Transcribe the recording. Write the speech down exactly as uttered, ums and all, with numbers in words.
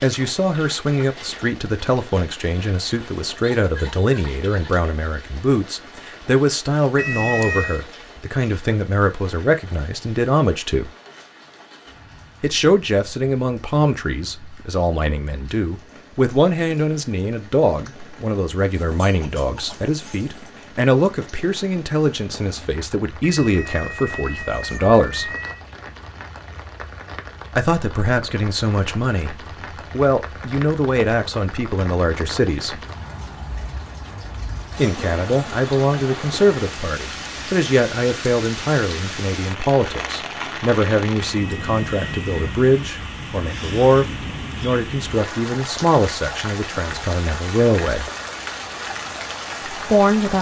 As you saw her swinging up the street to the telephone exchange in a suit that was straight out of the Delineator and brown American boots, there was style written all over her, the kind of thing that Mariposa recognized and did homage to. It showed Jeff sitting among palm trees, as all mining men do, with one hand on his knee and a dog, one of those regular mining dogs, at his feet, and a look of piercing intelligence in his face that would easily account for forty thousand dollars. I thought that perhaps getting so much money... Well, you know the way it acts on people in the larger cities. In Canada, I belong to the Conservative Party, but as yet I have failed entirely in Canadian politics, never having received a contract to build a bridge, or make a wharf, nor to construct even the smallest section of the Transcontinental Railway. Born without